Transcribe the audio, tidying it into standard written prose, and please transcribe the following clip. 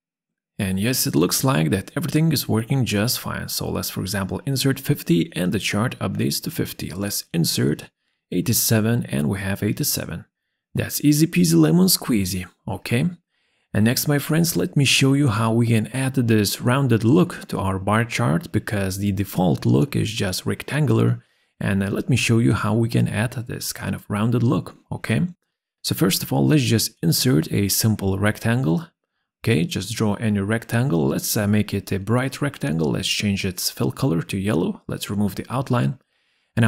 And yes, it looks like that everything is working just fine. So let's, for example, insert 50 and the chart updates to 50. Let's insert 87 and we have 87. That's easy peasy lemon squeezy, okay? And next, my friends, let me show you how we can add this rounded look to our bar chart, because the default look is just rectangular. And let me show you how we can add this kind of rounded look, okay? So first of all, let's just insert a simple rectangle. Okay, just draw any rectangle. Let's make it a bright rectangle. Let's change its fill color to yellow. Let's remove the outline. And